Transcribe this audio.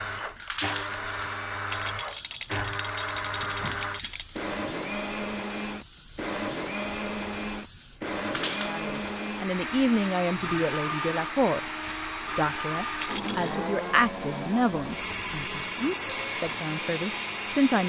And in the evening I am to be at Lady Delacour's, to Dr. X, as if your active benevolence—" "I bless you," said Clarence Hervey, "since I